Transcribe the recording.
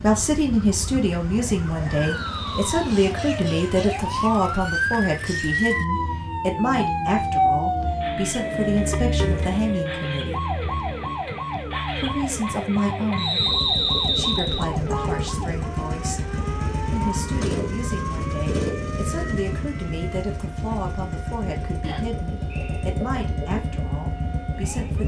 While sitting in his studio musing one day, it suddenly occurred to me that if the flaw upon the forehead could be hidden, it might, after all, be sent for the inspection of the hanging committee. For reasons of my own, she replied in the harsh, strained voice. In his studio musing one day, it suddenly occurred to me that if the flaw upon the forehead could be hidden, it might, after all, be sent for